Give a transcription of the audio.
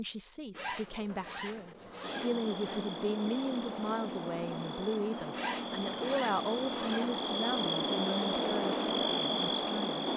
When she ceased, he came back to Earth, feeling as if it had been millions of miles away in the blue ether, and that all our old familiar surroundings were momentarily forgotten and strange.